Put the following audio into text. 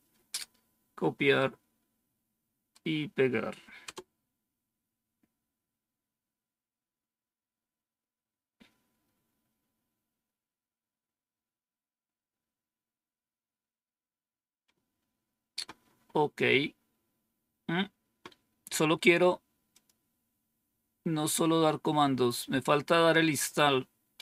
copiar y pegar. Ok. Solo quiero no solo dar comandos, me falta dar el install.